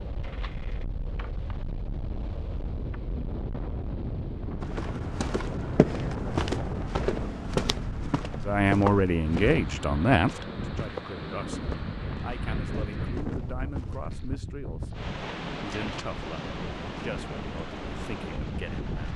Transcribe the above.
I am already engaged on that. To try to clear it up. ICANN is letting through the Diamond Cross mystery also. He's in tough luck. Just when you ought to be thinking of getting that.